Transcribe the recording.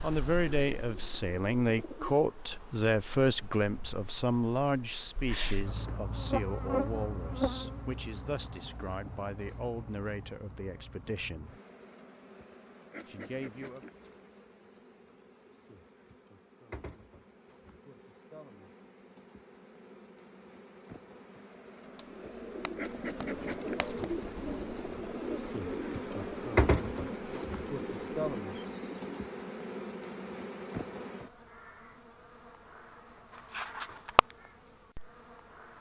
On the very day of sailing, they caught their first glimpse of some large species of seal or walrus, which is thus described by the old narrator of the expedition. She gave you a...